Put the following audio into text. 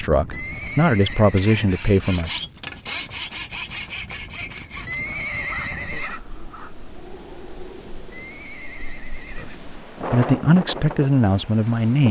truck, not at his proposition to pay for much. And at the unexpected announcement of my name,